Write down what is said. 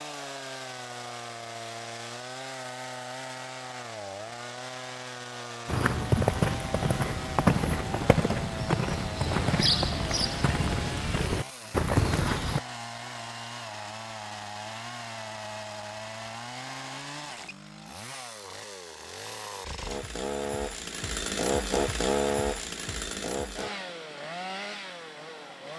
(no speech)